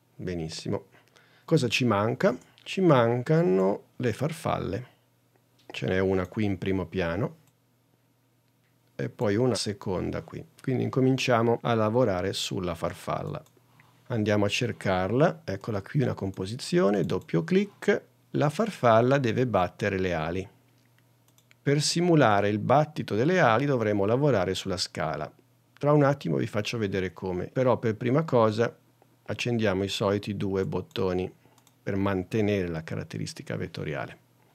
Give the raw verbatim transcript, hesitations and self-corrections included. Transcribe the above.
Benissimo. Cosa ci manca? Ci mancano le farfalle. Ce n'è una qui in primo piano e poi una seconda qui. Quindi incominciamo a lavorare sulla farfalla. Andiamo a cercarla, eccola qui una composizione, doppio clic, la farfalla deve battere le ali. Per simulare il battito delle ali dovremo lavorare sulla scala. Tra un attimo vi faccio vedere come, però per prima cosa accendiamo i soliti due bottoni per mantenere la caratteristica vettoriale.